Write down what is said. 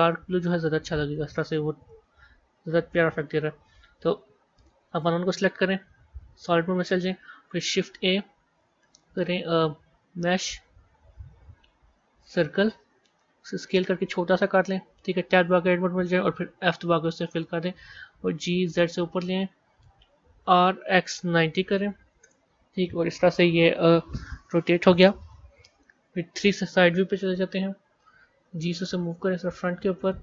Dark blue जो है ज़्यादा अच्छा लगेगा, इस तरह से वो ज़्यादा प्यारा इफेक्ट दे रहा है। तो अब अपन उनको सिलेक्ट करें, सॉलिड मोड में चल जाएं, फिर शिफ्ट ए करें, मैश सर्कल स्केल करके छोटा सा काट लें, ठीक है। टैब दबा के एड मोड में जाए और फिर F दबा के उससे फिल कर दें और GZ से ऊपर ले आएं, RX 90 करें, ठीक। और इस तरह से ये रोटेट हो गया। फिर 3 से साइड व्यू पे चले जाते हैं, G से मूव करें फ्रंट के ऊपर,